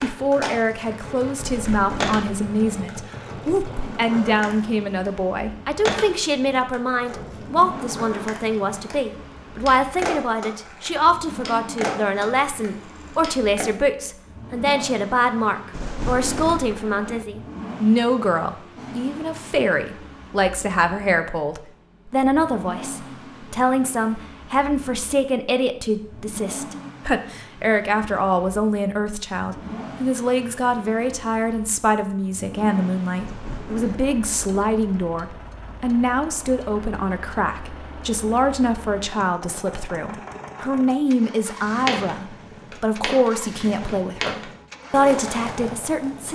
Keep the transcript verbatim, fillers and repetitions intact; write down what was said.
Before Eric had closed his mouth on his amazement, whoop, and down came another boy. I don't think she had made up her mind what this wonderful thing was to be. But while thinking about it, she often forgot to learn a lesson or to lace her boots, and then she had a bad mark or a scolding from Aunt Izzy. No girl, even a fairy, likes to have her hair pulled. Then another voice, telling some heaven-forsaken idiot to desist. But Eric, after all, was only an earth child, and his legs got very tired in spite of the music and the moonlight. There was a big sliding door, and now stood open on a crack, just large enough for a child to slip through. Her name is Ivra, but of course you can't play with her. Thought it detected a certain